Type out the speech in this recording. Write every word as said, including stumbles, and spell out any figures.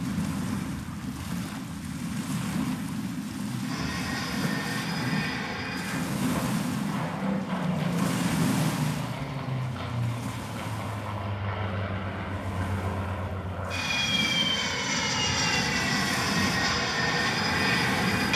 (no speech)